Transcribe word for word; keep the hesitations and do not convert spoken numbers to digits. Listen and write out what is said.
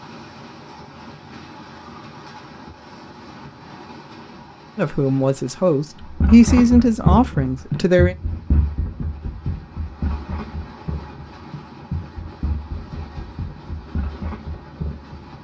Of whom was his host, he seasoned his offerings to their